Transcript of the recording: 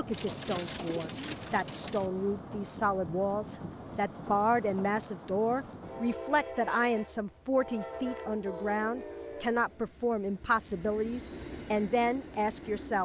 Look at this stone floor, that stone roof, these solid walls, that barred and massive door reflect that I am some 40 feet underground, cannot perform impossibilities, and then ask yourself,